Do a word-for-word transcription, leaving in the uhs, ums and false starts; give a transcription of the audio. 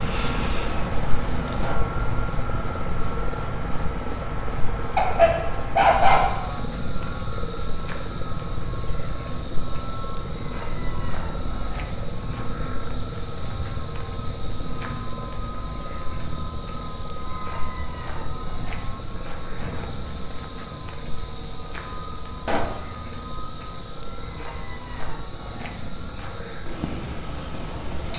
(no speech)